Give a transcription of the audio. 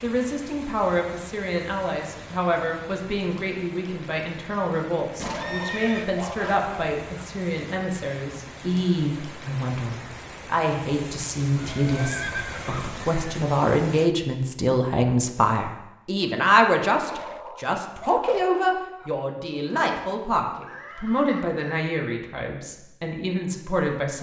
The resisting power of the Syrian allies, however, was being greatly weakened by internal revolts, which may have been stirred up by Assyrian emissaries. Eve, I wonder. I hate to seem tedious, but the question of our engagement still hangs fire. Eve and I were just talking over your delightful party. Promoted by the Nairi tribes, and even supported by